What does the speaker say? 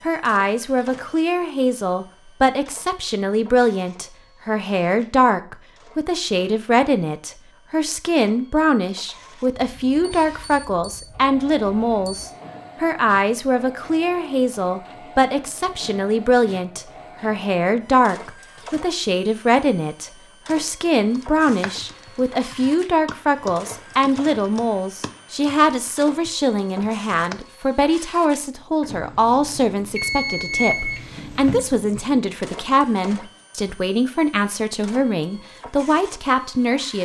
Her eyes were of a clear hazel, but exceptionally brilliant, her hair dark, with a shade of red in it, her skin brownish, with a few dark freckles and little moles. Her eyes were of a clear hazel, but exceptionally brilliant, her hair dark, with a shade of red in it, her skin brownish, with a few dark freckles and little moles. She had a silver shilling in her hand, for Betty Towers had told her all servants expected a tip, and this was intended for the cabman. Stood waiting for an answer to her ring, the white-capped nurse she had